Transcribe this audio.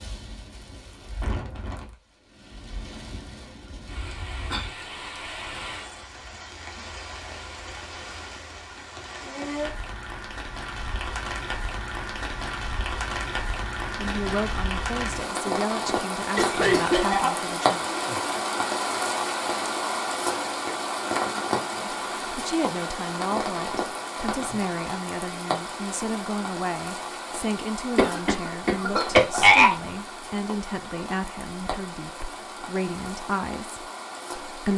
When he awoke on Thursday, Sazilic came to ask him about packing for the trip. But she had no time at all for it. Princess Mary, on the other hand, instead of going away, sank into an armchair and looked sternly and intently at him with her deep, radiant eyes.